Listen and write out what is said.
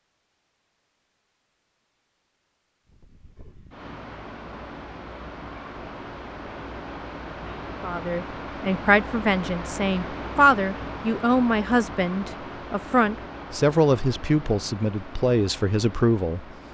Father, and cried for vengeance, saying, "Father, you owe my husband affront." Several of his pupils submitted plays for his approval.